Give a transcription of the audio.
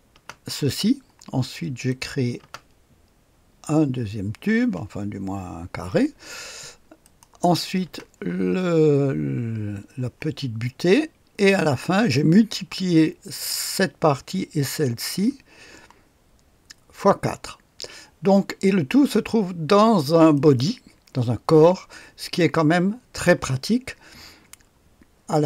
ceci. Ensuite, je crée un deuxième tube, enfin du moins un carré. Ensuite, la petite butée. Et à la fin, j'ai multiplié cette partie et celle-ci fois 4. Donc, et le tout se trouve dans un body, dans un corps, ce qui est quand même très pratique.